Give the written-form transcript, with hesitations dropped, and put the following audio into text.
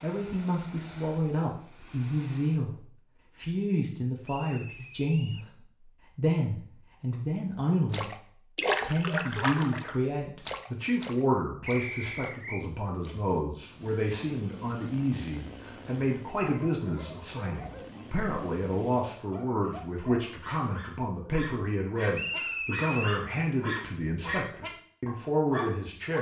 Everything must be swallowed up in his zeal, fused in the fire of his genius. Then, and then only, can he really create." The chief warder placed his spectacles upon his nose, where they seemed uneasy, and made quite a business of signing. Apparently at a loss for words with which to comment upon the paper he had read, the Governor handed it to the inspector. Sitting forward in his chair,